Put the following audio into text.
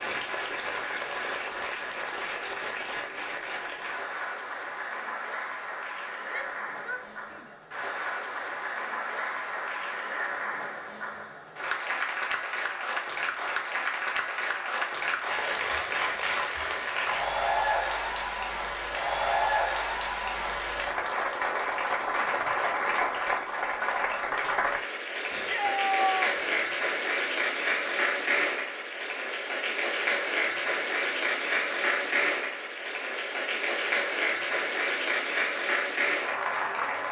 (no speech)